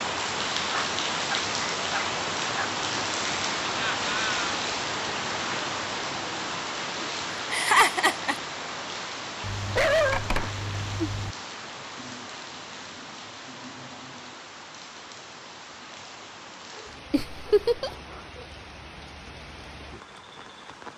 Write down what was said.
(no speech)